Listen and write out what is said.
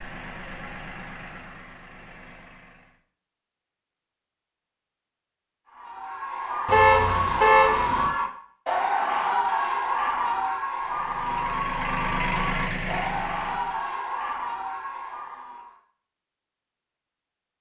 (no speech)